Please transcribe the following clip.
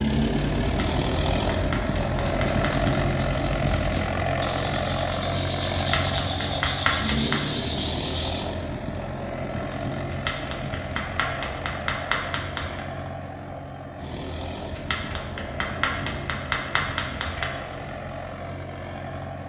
(no speech)